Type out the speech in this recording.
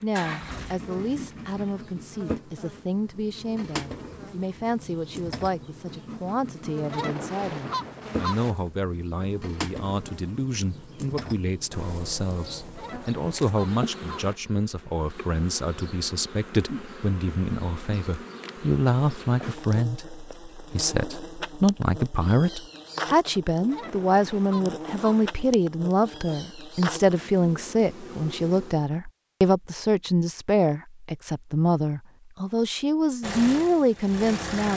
Now, as the least atom of conceit is a thing to be ashamed of, you may fancy what she was like with such a quantity of it inside her. I know how very liable we are to delusion in what relates to ourselves, and also how much the judgments of our friends are to be suspected when given in our favor. "You laugh like a friend," he said, "not like a pirate." Had she been, the wise woman would have only pitied and loved her, instead of feeling sick when she looked at her. Gave up the search in despair, except the mother, although she was nearly convinced now